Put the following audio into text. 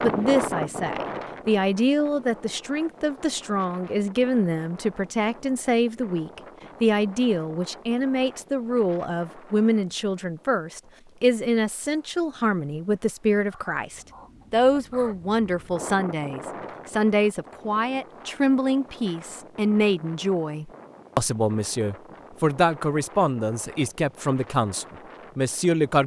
But this I say, the ideal that the strength of the strong is given them to protect and save the weak, the ideal which animates the rule of women and children first, is in essential harmony with the Spirit of Christ. Those were wonderful Sundays, Sundays of quiet, trembling peace and maiden joy. Possible, monsieur, for that correspondence is kept from the council. Monsieur le